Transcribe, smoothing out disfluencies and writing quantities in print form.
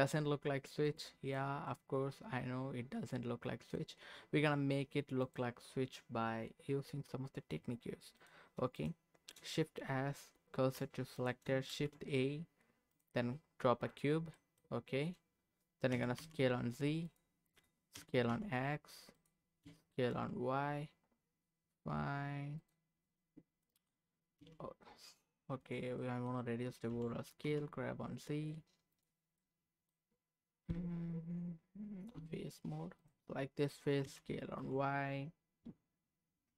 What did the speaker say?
Doesn't look like switch. Yeah, of course, I know it doesn't look like switch. We're gonna make it look like switch by using some of the technique used. Okay, Shift S, cursor to selector, Shift A, then drop a cube. Okay, then you're gonna scale on Z, scale on X, scale on Y. Fine. Oh, okay, I want to reduce the overall scale. Grab on Z, face mode, like this. Face, scale on Y,